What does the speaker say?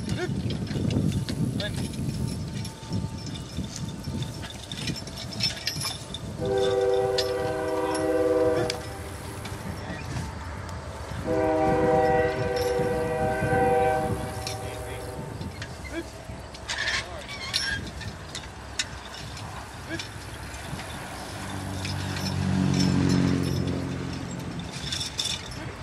(no speech)